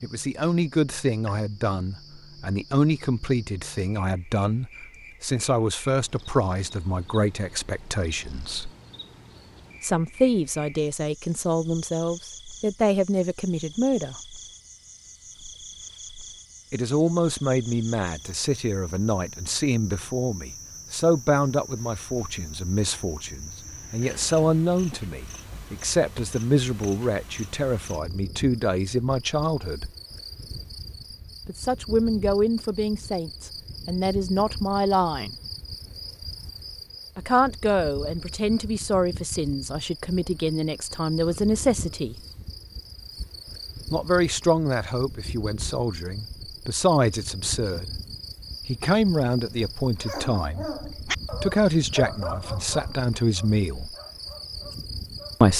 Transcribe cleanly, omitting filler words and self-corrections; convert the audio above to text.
It was the only good thing I had done, and the only completed thing I had done since I was first apprised of my great expectations. Some thieves, I dare say, console themselves that they have never committed murder. It has almost made me mad to sit here of a night and see him before me, so bound up with my fortunes and misfortunes, and yet so unknown to me, except as the miserable wretch who terrified me 2 days in my childhood. But such women go in for being saints, and that is not my line. I can't go and pretend to be sorry for sins I should commit again the next time there was a necessity. Not very strong, that hope, if you went soldiering. Besides, it's absurd. He came round at the appointed time, took out his jackknife and sat down to his meal. I